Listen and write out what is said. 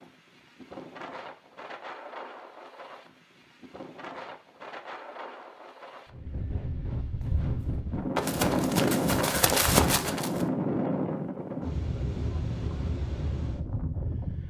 (no speech)